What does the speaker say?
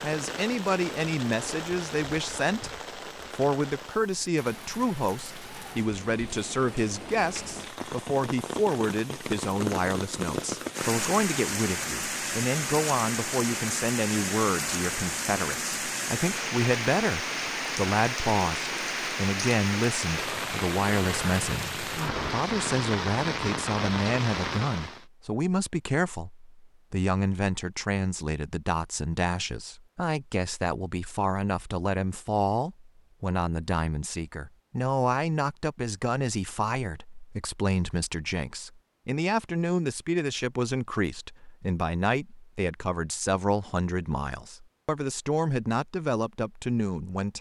Has anybody any messages they wish sent? For with the courtesy of a true host, he was ready to serve his guests before he forwarded his own wireless notes. So we're going to get rid of you, and then go on before you can send any word to your confederates. I think we had better. The lad paused, and again listened to the wireless message. Father says Eradicate saw the man have a gun, so we must be careful. The young inventor translated the dots and dashes. I guess that will be far enough to let him fall, went on the Diamond Seeker. No, I knocked up his gun as he fired, explained Mr. Jenks. In the afternoon, the speed of the ship was increased, and by night, they had covered several hundred miles. However, the storm had not developed up to noon, when